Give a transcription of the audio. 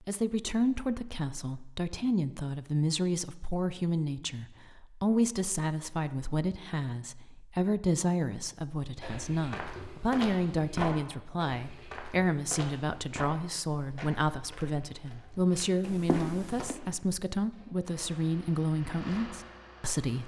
As they returned toward the castle, D'Artagnan thought of the miseries of poor human nature, always dissatisfied with what it has, ever desirous of what it has not. Upon hearing D'Artagnan's reply, Aramis seemed about to draw his sword when Athos prevented him. "Will monsieur remain long with us?" asked Mousqueton, with a serene and glowing countenance. "City,"